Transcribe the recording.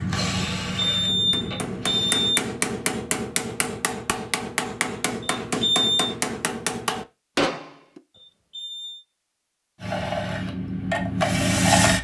(no speech)